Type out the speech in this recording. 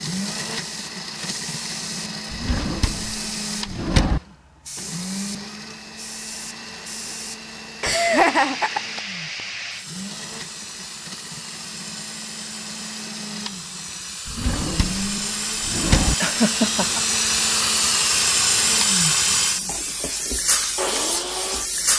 (no speech)